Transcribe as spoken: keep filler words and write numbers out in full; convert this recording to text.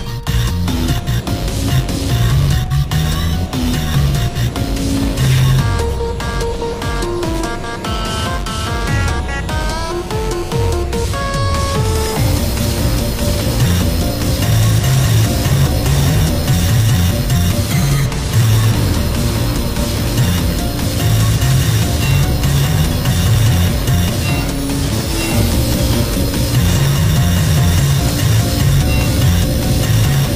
(no speech)